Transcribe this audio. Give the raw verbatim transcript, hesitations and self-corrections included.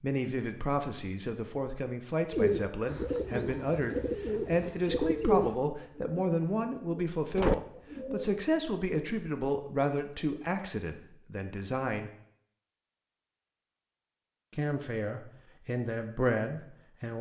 Many vivid prophecies of the forthcoming flights by Zeppelin have been uttered, and it is quite probable that more than one will be fulfilled, but success will be attributable rather to accident than design. Camphor in their bread and